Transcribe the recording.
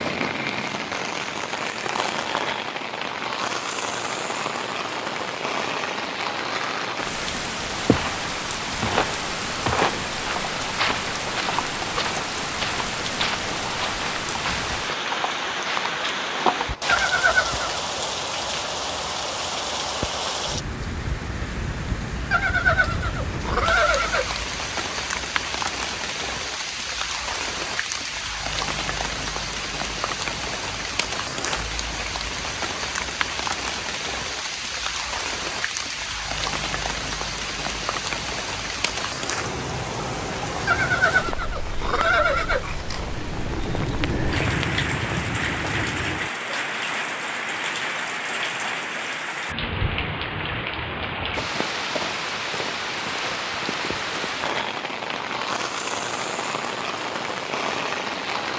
(no speech)